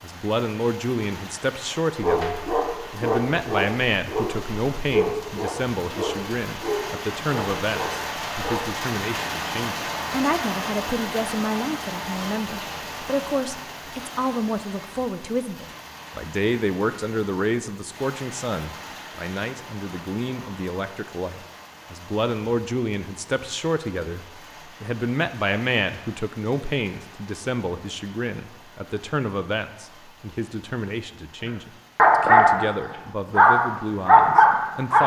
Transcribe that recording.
As Blood and Lord Julian had stepped ashore together, and had been met by a man who took no pains to dissemble his chagrin at the turn of events and his determination to change it. And I've never had a pretty dress in my life that I can remember. But of course, it's all the more to look forward to, isn't it? By day they worked under the rays of the scorching sun, by night under the gleam of the electric light. As Blood and Lord Julian had stepped ashore together, they had been met by a man who took no pains to dissemble his chagrin at the turn of events and his determination to change it. Came together above the vivid blue eyes and thought